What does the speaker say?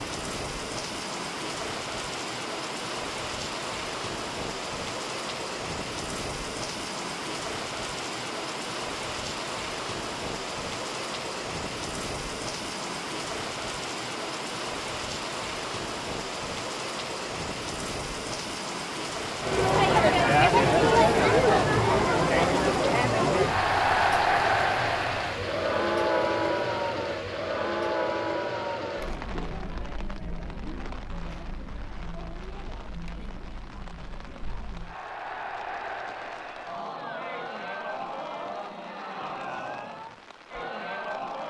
(no speech)